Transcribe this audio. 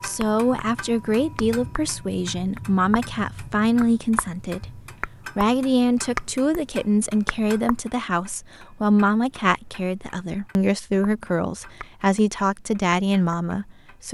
So, after a great deal of persuasion, Mama Cat finally consented. Raggedy Ann took 2 of the kittens and carried them to the house, while Mama Cat carried the other. Fingers through her curls as he talked to Daddy and Mama.